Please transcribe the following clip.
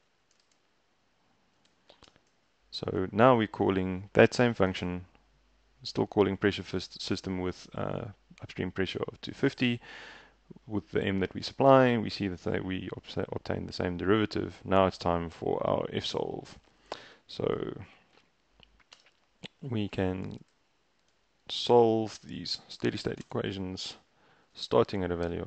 So now we're calling that same function, still calling pressure system with upstream pressure of 250 with the M that we supply. We see that we obtain the same derivative. Now it's time for our fsolve. So we can solve these steady state equations starting at a value